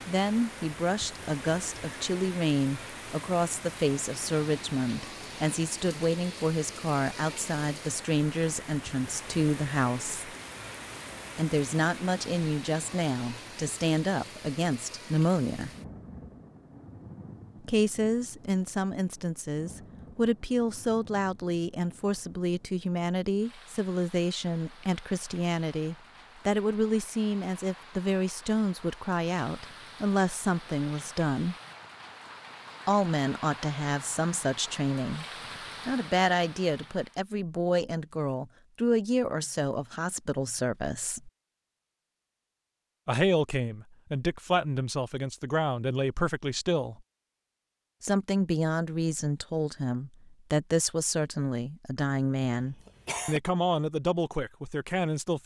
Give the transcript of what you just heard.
Then he brushed a gust of chilly rain across the face of Sir Richmond as he stood waiting for his car outside the stranger's entrance to the house. And there's not much in you just now to stand up against pneumonia. Cases, in some instances, would appeal so loudly and forcibly to humanity, civilization, and Christianity that it would really seem as if the very stones would cry out unless something was done. All men ought to have some such training. Not a bad idea to put every boy and girl through a year or so of hospital service. A hail came, and Dick flattened himself against the ground and lay perfectly still. Something beyond reason told him that this was certainly a dying man. They come on at the double quick with their cannon still